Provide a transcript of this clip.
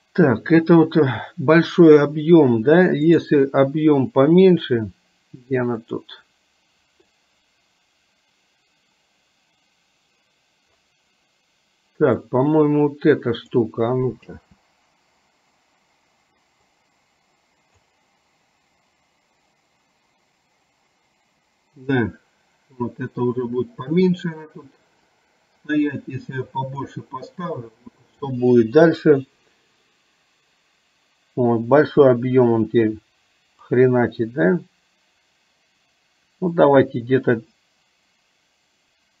Так, это вот большой объем, да? Если объем поменьше, где она тут? Так, по-моему, вот эта штука, а ну-ка. Да, вот это уже будет поменьше она тут стоять. Если я побольше поставлю, что будет дальше? Вот, большой объем он теперь хреначит, да? Ну, давайте где-то